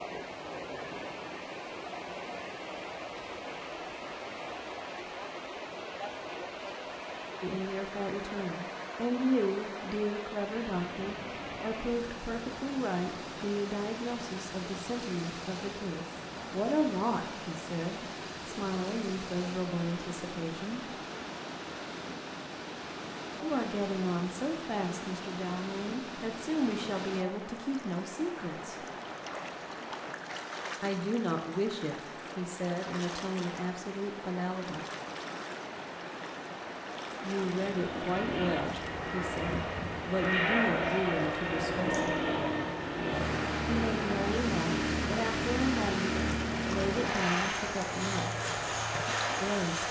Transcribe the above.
being therefore eternal. And you, dear clever doctor, are proved perfectly right in your diagnosis of the sentiment of the case. What a lot, he said, smiling in pleasurable anticipation. You are getting on so fast, Mr. Dalmain, that soon we shall be able to keep no secrets. I do not wish it, he said in a tone of absolute finality. You read it quite well, he said, but you do not dare to discuss it. He made no remark, but after a moment, laid it down and took up the next.